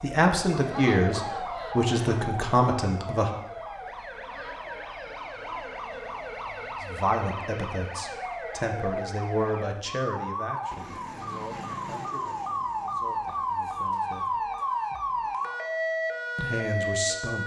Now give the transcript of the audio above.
The absence of ears, which is the concomitant of a violent epithets, tempered as they were by charity of action, hands were stumped.